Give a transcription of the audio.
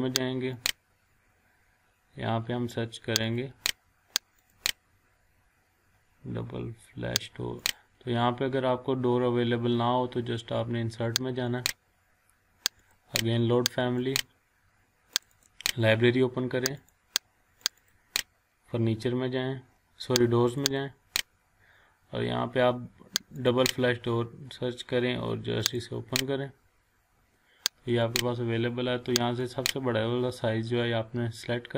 में जाएंगे, यहाँ पे हम सर्च करेंगे डबल फ्लैश डोर। तो यहाँ पे अगर आपको डोर अवेलेबल ना हो तो जस्ट आपने इंसर्ट में जाना है, again load family, library open करें, फर्नीचर में जाएं, सॉरी डोर्स में जाएं और यहाँ पे आप डबल फ्लैश डोर सर्च करें और जस्ट इसे ओपन करें। ये आपके पास अवेलेबल है। तो यहाँ से सबसे बड़ा वाला साइज़ जो है आपने सेलेक्ट